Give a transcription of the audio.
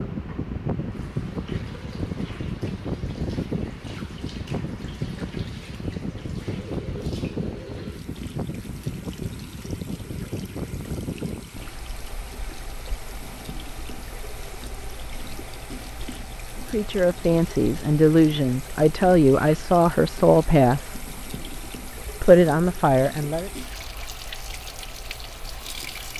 Creature of fancies and delusions, I tell you I saw her soul pass. Put it on the fire and let it...